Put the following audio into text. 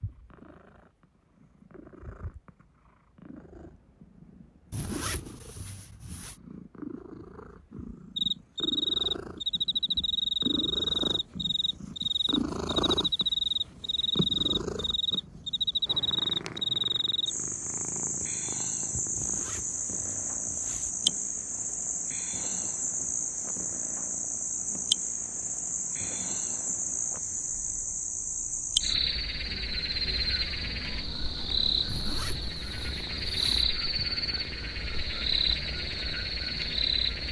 (no speech)